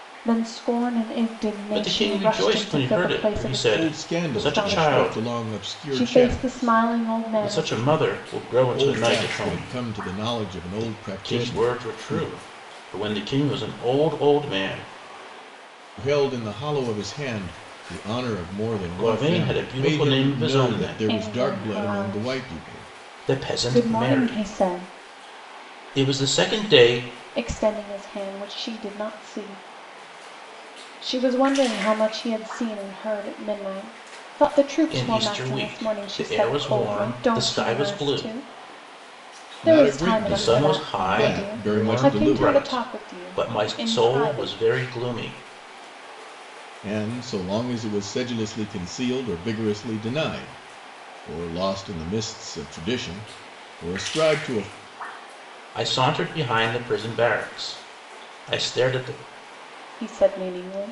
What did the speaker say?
Then scorn and indignation rushed to fill the place of his face. Such a child, she faced the smiling old man. Such a mother will grow into a knight at home. Come to the knowledge of an old practitioner. These words were true, for when the king was an old man, who held in the hollow of his hand the honor of more than one family, had a beautiful name of his own that there was dark blood among the white people. The peasant Good morning, married. He said. It was the second day, extending his hand, which she did not see. She was wondering how much he had seen and heard at midnight. Thought the troops were marching this morning, she said. The air was warm, the sky was blue. There was time enough. The sun was high, very much blue bright, but my soul was very gloomy. And so long as it was sedulously concealed or vigorously denied, or lost in the mists of tradition, or ascribed to a... I sauntered behind the prison barracks. I stared at the... He said meaningly.